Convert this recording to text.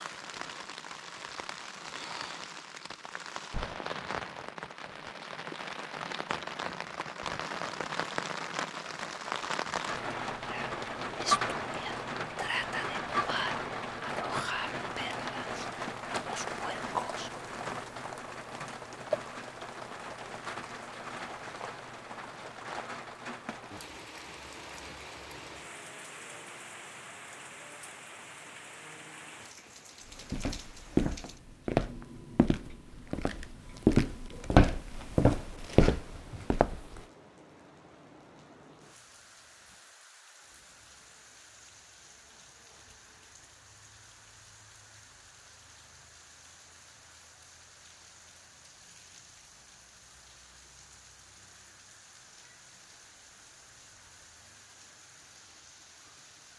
(no speech)